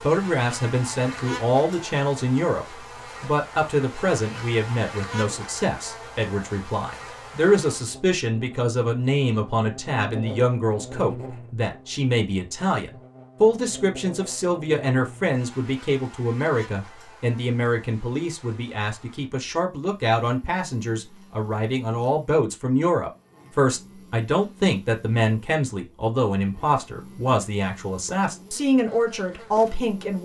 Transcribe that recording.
Photographs have been sent through all the channels in Europe, but up to the present we have met with no success, Edwards replied. There is a suspicion because of a name upon a tab in the young girl's coat that she may be Italian. Full descriptions of Sylvia and her friends would be cabled to America, and the American police would be asked to keep a sharp lookout on passengers arriving on all boats from Europe. First, I don't think that the man Kemsley, although an imposter, was the actual assassin. Seeing an orchard, all pink and